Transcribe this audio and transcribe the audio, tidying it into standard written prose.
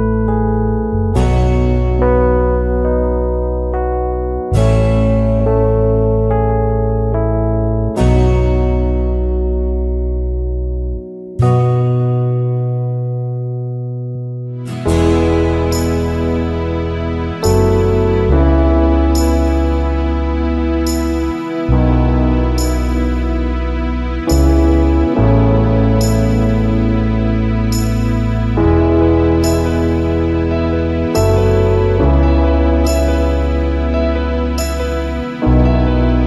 (no speech)